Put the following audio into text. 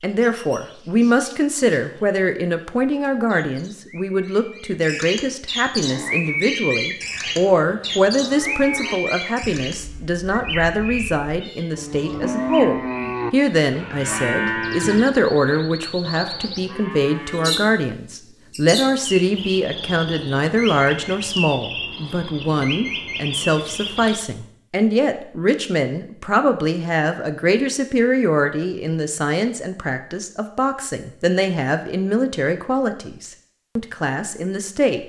And therefore, we must consider whether in appointing our guardians we would look to their greatest happiness individually, or whether this principle of happiness does not rather reside in the state as a whole. Here then, I said, is another order which will have to be conveyed to our guardians. Let our city be accounted neither large nor small, but one and self-sufficing. And yet, rich men probably have a greater superiority in the science and practice of boxing than they have in military qualities. Class in the state